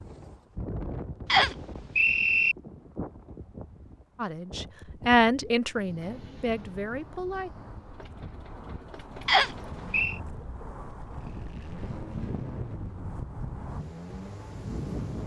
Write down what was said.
cottage, and, entering it, begged very politely.